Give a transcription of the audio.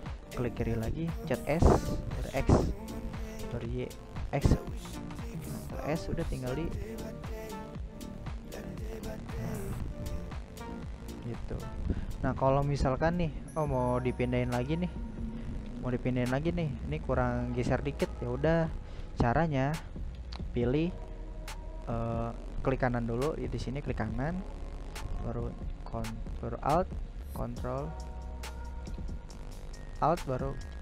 klik kiri lagi, ZS X Y X S, udah tinggal di gitu. Nah kalau misalkan nih mau dipindahin lagi nih, ini kurang geser dikit, ya udah caranya pilih klik kanan dulu di sini, klik kanan, baru Alt baru